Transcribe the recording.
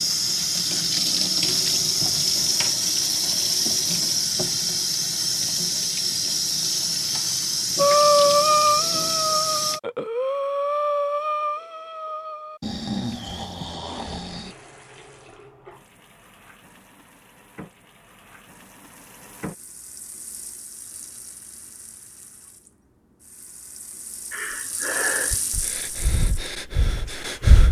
(no speech)